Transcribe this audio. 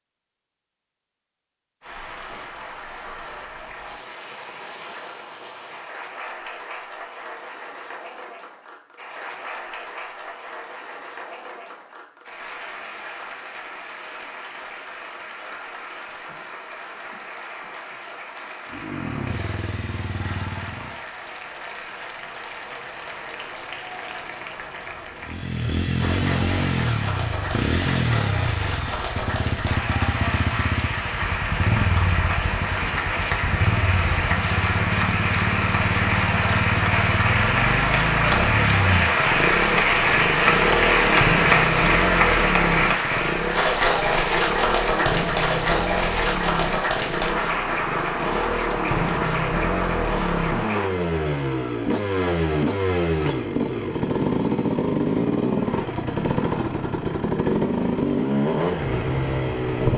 (no speech)